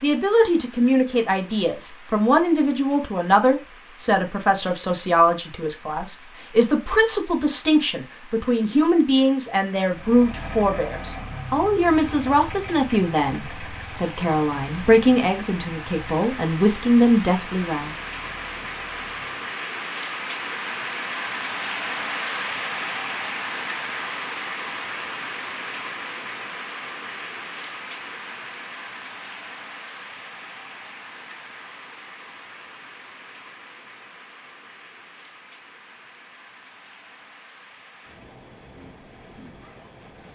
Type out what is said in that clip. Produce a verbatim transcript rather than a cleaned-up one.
The ability to communicate ideas from one individual to another, said a professor of sociology to his class, is the principal distinction between human beings and their brute forebears. Oh, you're Missus Ross's nephew, then, said Caroline, breaking eggs into her cake bowl and whisking them deftly round.